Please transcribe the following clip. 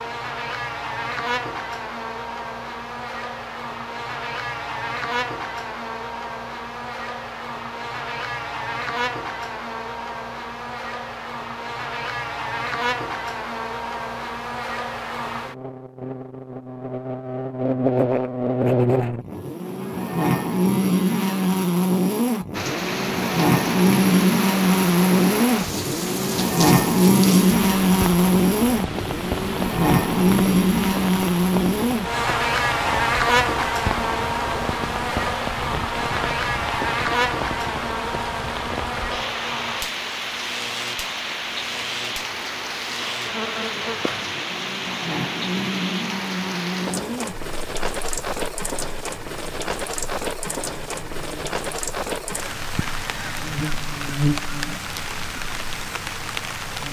(no speech)